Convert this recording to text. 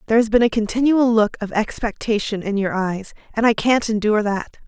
There's been a continual look of expectation in your eyes, and I can't endure that.